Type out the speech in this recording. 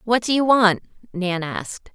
"What do you want?" Nan asked.